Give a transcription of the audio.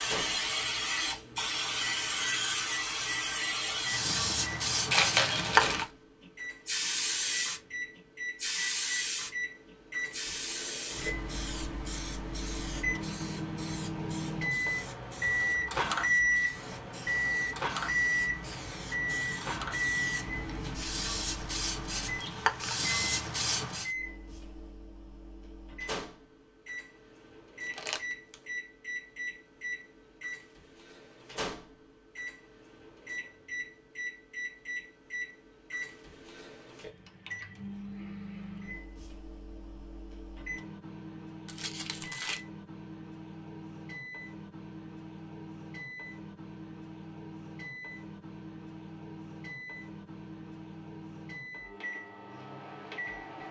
(no speech)